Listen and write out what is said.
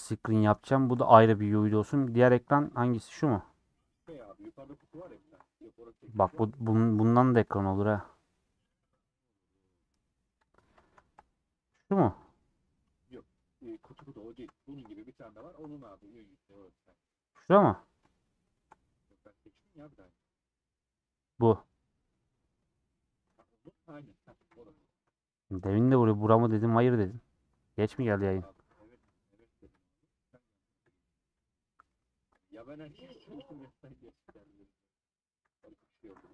screen yapacağım. Bu da ayrı bir video olsun. Diğer ekran hangisi? Şu mu? Abi, yukarıda kutu var ya. Bak bundan da ekran olur ha. Şu mu? Yok. Kutu o değil. Bunun gibi bir tane de var. Onun abi. Şurada mı? Bu. Aynen. Demin de buraya buramı dedim. Hayır dedim. Geç mi geldi yayın? Ya ben